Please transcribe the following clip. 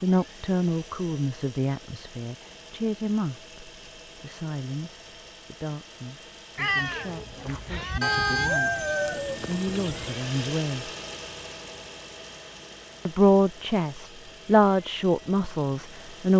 The nocturnal coolness of the atmosphere cheered him up. The silence, the darkness, gave him sharp impressions of delight, and he loitered on his way. The broad chest, large short muscles, and